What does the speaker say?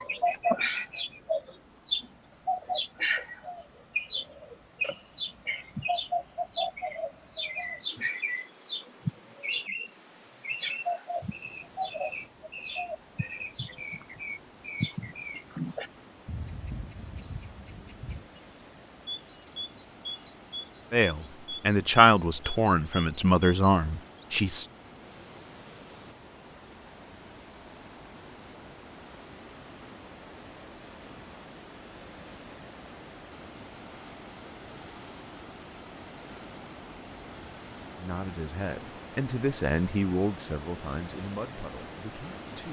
Failed, and the child was torn from its mother's arm. She nodded his head, and to this end he rolled several times in a mud puddle. The cat, too,